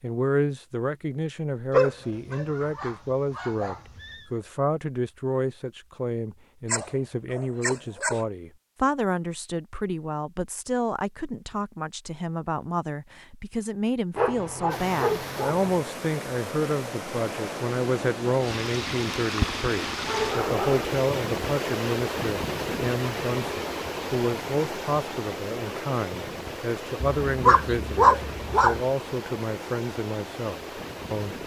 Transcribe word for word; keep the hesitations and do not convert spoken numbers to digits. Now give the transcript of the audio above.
and whereas the recognition of heresy, indirect as well as direct, goes far to destroy such claim in the case of any religious body. Father understood pretty well, but still I couldn't talk much to him about Mother because it made him feel so bad. I almost think I heard of the project when I was at Rome in eighteen thirty-three at the hotel of the Prussian minister M. Dunstan, who was most hospitable and kind as to other English visitors, but also to my friends and myself.